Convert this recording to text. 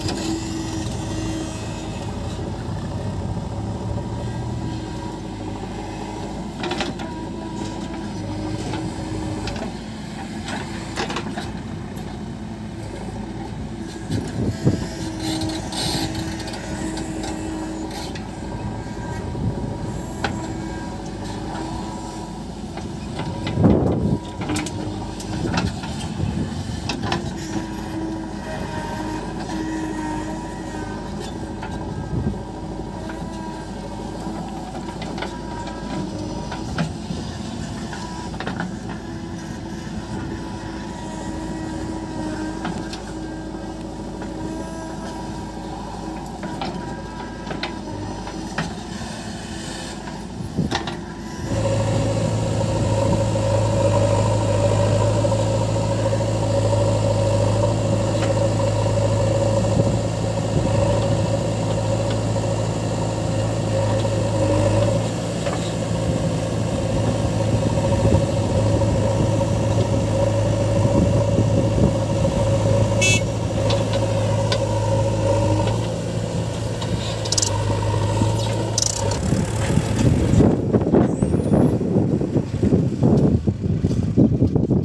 (no speech)